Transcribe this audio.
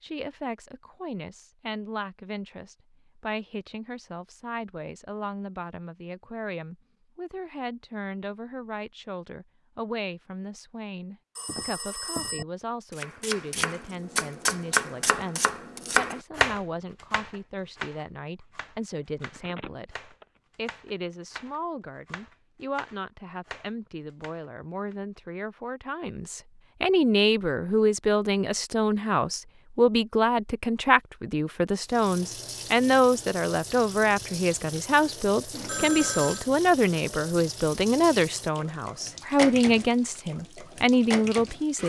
She affects a coyness and lack of interest by hitching herself sideways along the bottom of the aquarium, with her head turned over her right shoulder, away from the swain. A cup of coffee was also included in the 10-cent initial expense, but I somehow wasn't coffee thirsty that night, and so didn't sample it. If it is a small garden, you ought not to have to empty the boiler more than 3 or 4 times. Any neighbor who is building a stone house will be glad to contract with you for the stones, and those that are left over after he has got his house built can be sold to another neighbor who is building another stone house, crowding against him and eating little pieces